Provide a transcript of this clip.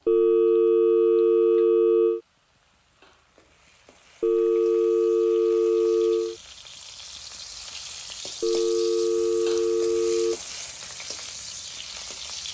(no speech)